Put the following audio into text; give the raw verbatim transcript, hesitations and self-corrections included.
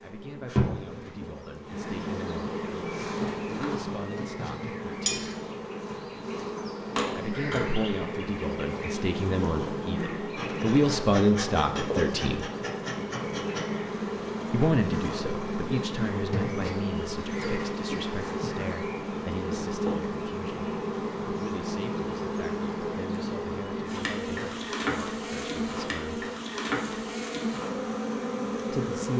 I began by pulling out the debulber and staking the normal. The wheel spun and stopped at two. I began by pulling out the debulber and staking them on even. The wheel spun and stopped at thirteen. He wanted to do so, but each time was met by me with such a fixed, disrespectful stare that he desisted in confusion. What really saved him was the fact that he prepared himself in order to be able to hurt. To the sea.